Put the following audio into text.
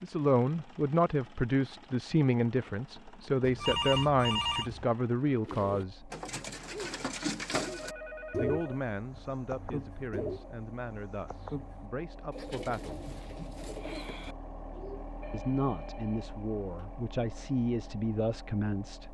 This alone would not have produced the seeming indifference, so they set their minds to discover the real cause. The old man summed up his appearance and manner thus, braced up for battle. Is not in this war, which I see is to be thus commenced,